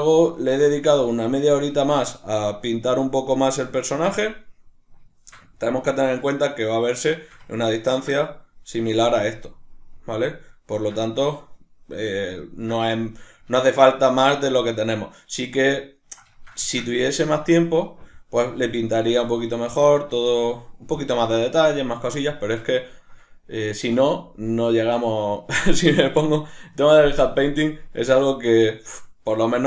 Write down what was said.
Luego le he dedicado una media horita más a pintar un poco más el personaje. Tenemos que tener en cuenta que va a verse en una distancia similar a esto, ¿vale? Por lo tanto, no hace falta más de lo que tenemos. Sí que si tuviese más tiempo, pues le pintaría un poquito mejor, todo un poquito más de detalle, más cosillas, pero es que si no llegamos. Si me pongo el tema del hat painting, es algo que por lo menos